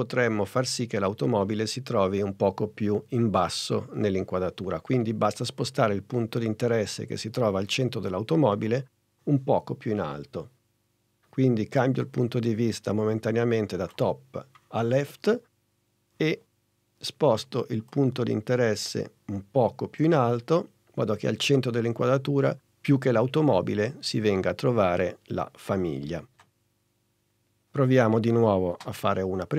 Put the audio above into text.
potremmo far sì che l'automobile si trovi un poco più in basso nell'inquadratura. Quindi basta spostare il punto di interesse che si trova al centro dell'automobile un poco più in alto. Quindi cambio il punto di vista momentaneamente da top a left e sposto il punto di interesse un poco più in alto, in modo che al centro dell'inquadratura, più che l'automobile, si venga a trovare la famiglia. Proviamo di nuovo a fare una presa.